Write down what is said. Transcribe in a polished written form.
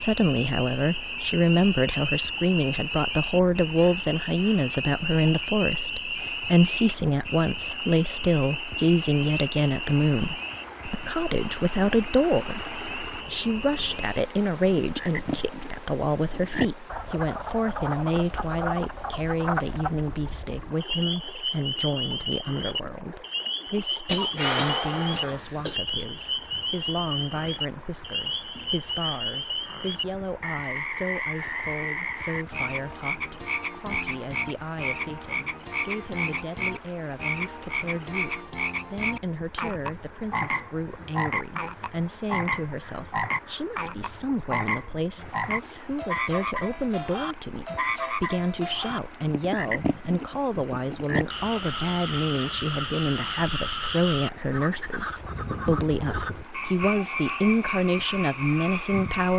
Suddenly, however, she remembered how her screaming had brought the horde of wolves and hyenas about her in the forest, and ceasing at once, lay still, gazing yet again at the moon. A cottage without a door! She rushed at it in a rage, and kicked at the wall with her feet. He went forth in a May twilight, carrying the evening beefsteak with him, and joined the underworld. This stately and dangerous walk of his long, vibrant whiskers, his scars, his yellow eye, so ice-cold, so fire-hot, haughty as the eye of Satan, gave him the deadly air of a mousquetaire youth. Then, in her terror, the princess grew angry, and saying to herself, "She must be somewhere in the place, else who was there to open the door to me?" began to shout and yell, and call the wise woman all the bad names she had been in the habit of throwing at her nurses. Boldly up, he was the incarnation of menacing power